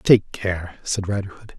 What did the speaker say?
"Take care," said Rider Hood.